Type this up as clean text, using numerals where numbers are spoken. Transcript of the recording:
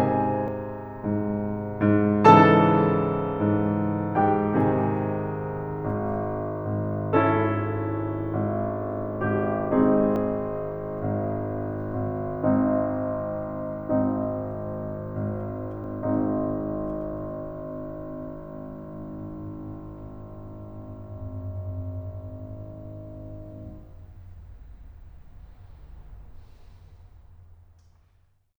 (no speech)